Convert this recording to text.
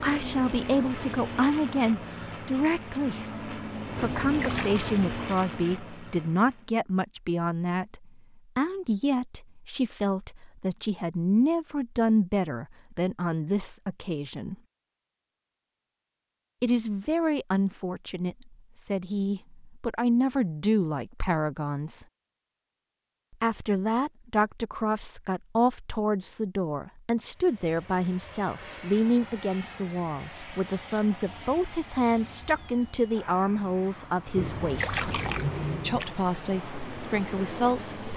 I shall be able to go on again directly. Her conversation with Crosby did not get much beyond that, and yet she felt that she had never done better than on this occasion. "It is very unfortunate," said he, "but I never do like paragons." After that, Dr. Crofts got off towards the door and stood there by himself, leaning against the wall, with the thumbs of both his hands stuck into the armholes of his waistcoat. "Chopped parsley, sprinkle with salt,